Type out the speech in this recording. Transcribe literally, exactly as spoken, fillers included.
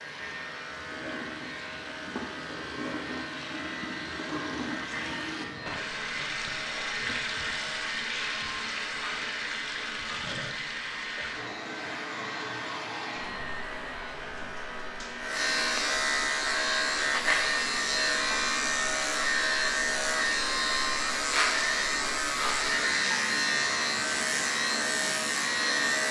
(no speech)